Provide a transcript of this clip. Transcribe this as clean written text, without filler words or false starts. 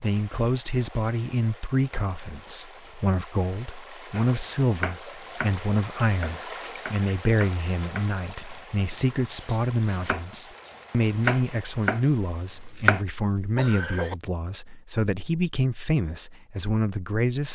They enclosed his body in 3 coffins, one of gold, one of silver, and one of iron, and they buried him at night in a secret spot in the mountains. He made many excellent new laws, and reformed many of the old laws, so that he became famous as one of the greatest